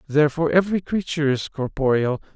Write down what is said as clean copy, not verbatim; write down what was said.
Therefore every creature is corporeal,